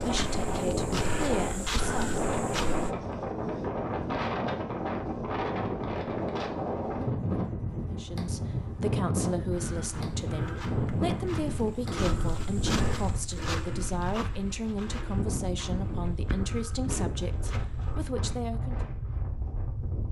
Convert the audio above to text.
We should take care to be clear and precise. The counsellor who is listening to them. Let them therefore be careful and check constantly the desire of entering into conversation upon the interesting subjects with which they are concerned.